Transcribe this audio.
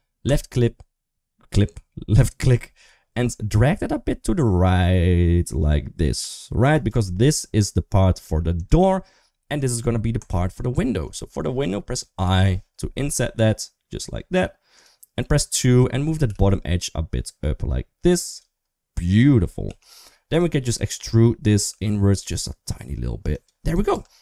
left click, and drag that a bit to the right like this, right? Because this is the part for the door and this is going to be the part for the window. So for the window, press I to inset that, just like that, and press 2 and move that bottom edge a bit up like this. Beautiful. Then we can just extrude this inwards just a tiny little bit. There we go.